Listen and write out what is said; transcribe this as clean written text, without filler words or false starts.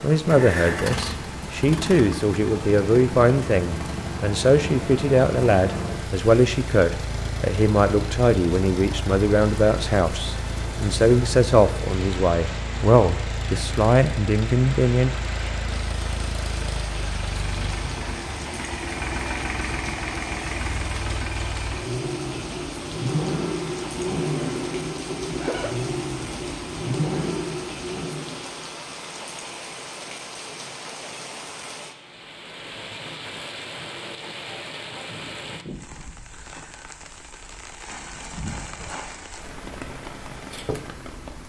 When his mother heard this, she too thought it would be a very fine thing, and so she fitted out the lad as well as she could, that he might look tidy when he reached Mother Roundabout's house, and so he set off on his way. Well, the sly and inconvenient